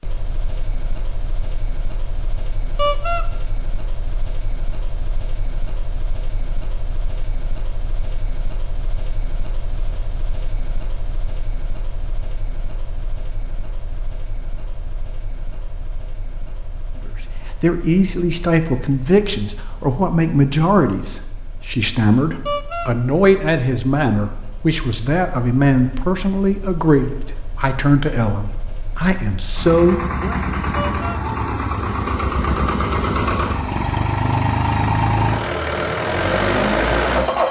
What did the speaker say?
Their easily stifled convictions are what make majorities, she stammered, annoyed at his manner, which was that of a man personally aggrieved. I turned to Ellen. I am so glad.